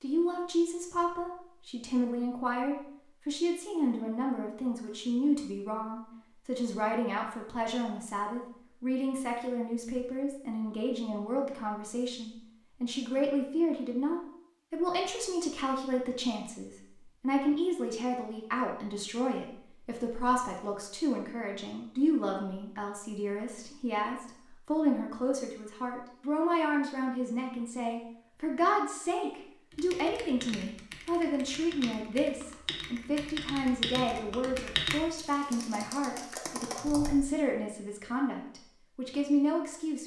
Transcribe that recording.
"Do you love Jesus, Papa?" she timidly inquired, for she had seen him do a number of things which she knew to be wrong, such as riding out for pleasure on the Sabbath, reading secular newspapers, and engaging in worldly conversation, and she greatly feared he did not. "It will interest me to calculate the chances, and I can easily tear the leaf out and destroy it, if the prospect looks too encouraging. Do you love me, Elsie, dearest?" he asked, folding her closer to his heart. "Throw my arms round his neck and say, 'For God's sake, do anything to me, rather than treat me like this,' and 50 times a day the words are forced back into my heart with the cool considerateness of his conduct, which gives me no excuse